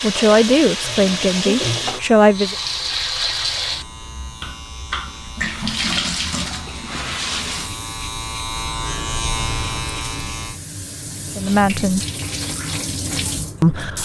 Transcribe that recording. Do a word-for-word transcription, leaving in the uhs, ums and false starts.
What shall I do? Exclaimed Genji. Shall I visit? In the mountains.